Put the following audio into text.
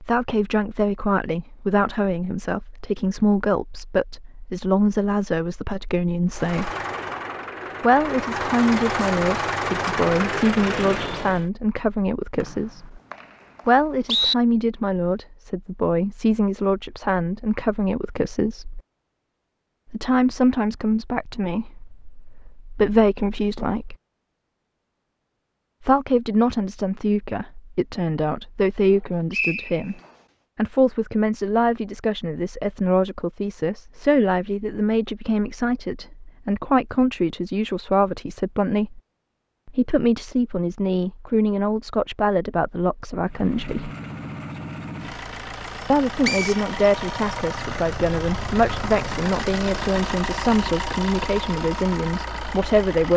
Thalcave drank very quietly, without hurrying himself, taking small gulps, but as long as a lazo, as the Patagonians say. "Well, it is kind of my lord," said the boy, seizing his lordship's hand and covering it with kisses. "Well, it is time you did, my lord," said the boy, seizing his lordship's hand and covering it with kisses. "The time sometimes comes back to me, but very confused-like." Thalcave did not understand Thiuka, it turned out, though Thiuka understood him, and forthwith commenced a lively discussion of this ethnological thesis, so lively that the Major became excited, and quite contrary to his usual suavity, said bluntly, "He put me to sleep on his knee, crooning an old Scotch ballad about the lochs of our country." "Rather think they did not dare to attack us," replied Glenarvan, much vexed at not being able to enter into some sort of communication with those Indians, whatever they were